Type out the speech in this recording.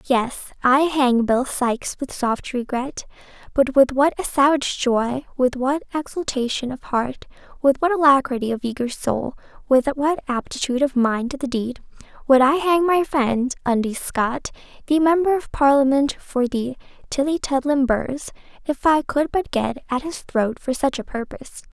Yes, I hang Bill Sikes with soft regret, but with what a savage joy, with what exultation of heart, with what alacrity of eager soul, with what aptitude of mind to the deed, would I hang my friend, Undy Scott, the Member of Parliament for the Tillietudlem burghs, if I could but get at his throat for such a purpose.